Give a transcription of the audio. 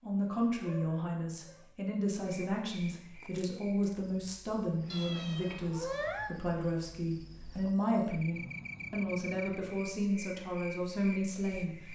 On the contrary, your highness, in indecisive actions it is always the most stubborn who remain victors, replied Raévski. And in my opinion, generals had never before seen such horrors or so many slain.